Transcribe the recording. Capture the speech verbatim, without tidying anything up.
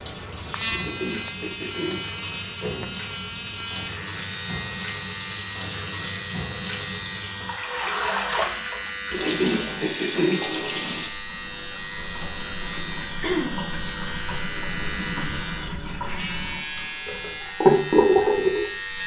(no speech)